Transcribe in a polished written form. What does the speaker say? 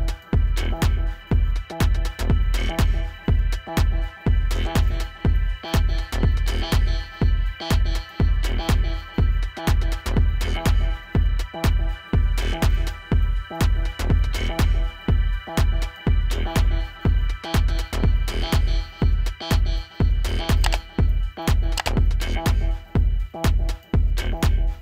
(no speech)